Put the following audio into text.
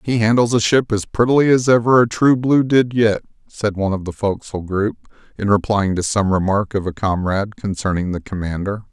"He handles a ship as prettily as ever a true blue did yet," said one of the forecastle group, in replying to some remark of a comrade concerning the commander.